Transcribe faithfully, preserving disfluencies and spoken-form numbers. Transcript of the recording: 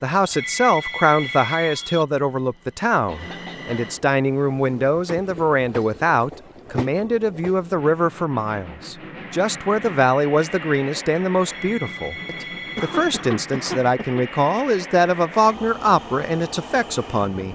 The house itself crowned the highest hill that overlooked the town, and its dining room windows and the veranda without commanded a view of the river for miles, just where the valley was the greenest and the most beautiful. The first instance that I can recall is that of a Wagner opera and its effects upon me.